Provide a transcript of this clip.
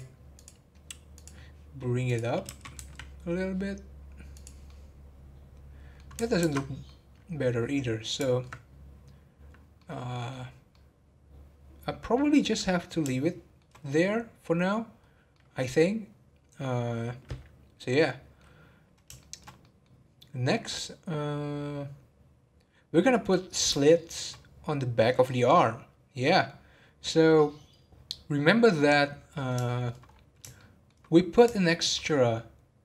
bring it up a little bit. That doesn't look better either, so I probably just have to leave it there for now, I think. So yeah, next we're gonna put slits on the back of the arm. Yeah, so remember that we put an extra